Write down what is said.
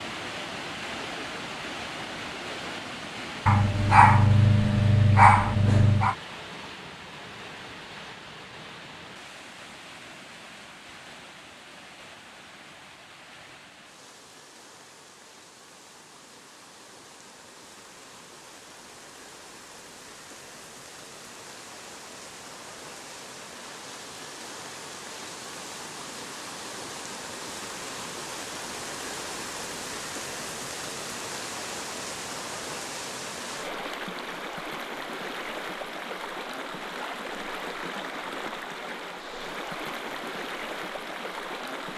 (no speech)